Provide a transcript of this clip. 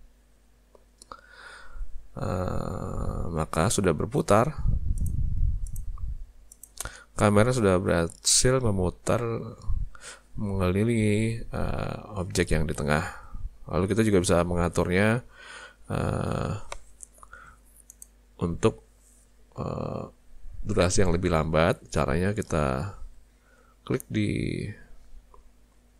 Maka sudah berputar. Kamera sudah berhasil memutar mengelilingi objek yang di tengah. Lalu kita juga bisa mengaturnya untuk durasi yang lebih lambat. Caranya kita klik di